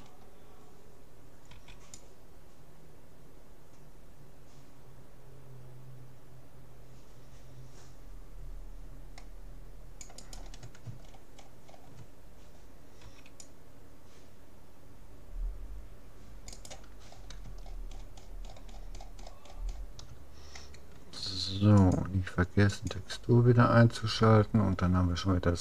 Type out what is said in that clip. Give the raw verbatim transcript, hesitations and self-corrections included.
So, nicht vergessen, Textur wieder einzuschalten, und dann haben wir schon wieder das